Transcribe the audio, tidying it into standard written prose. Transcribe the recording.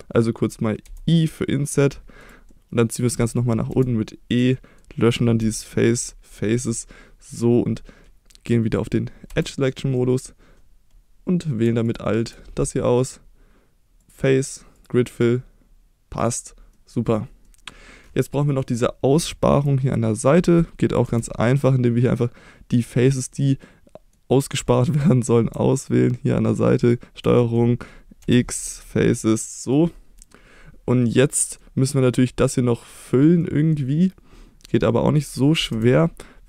Also kurz mal I für Inset und dann ziehen wir das Ganze nochmal nach unten mit E, löschen dann dieses Faces so und gehen wieder auf den Edge Selection Modus und wählen damit Alt das hier aus. Face, Grid Fill, passt, super. Jetzt brauchen wir noch diese Aussparung hier an der Seite, geht auch ganz einfach, indem wir hier einfach die Faces, die ausgespart werden sollen, auswählen. Hier an der Seite, Steuerung X, Faces, so. Und jetzt müssen wir natürlich das hier noch füllen irgendwie, geht aber auch nicht so schwer.